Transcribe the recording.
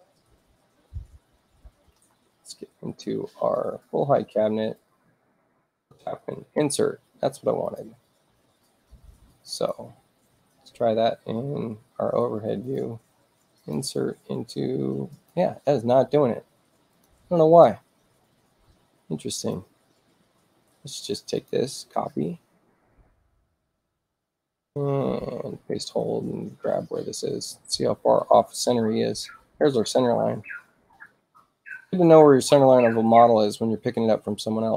Let's get into our full height cabinet. Tap in insert. That's what I wanted. So let's try that in our overhead view. Insert into, yeah, that is not doing it. I don't know why. Interesting. Let's just take this, copy, and paste hold and grab where this is. See how far off center he is. Here's our center line. Good to know where your center line of a model is when you're picking it up from someone else.